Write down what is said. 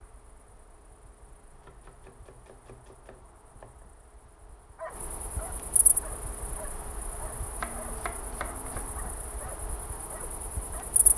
(no speech)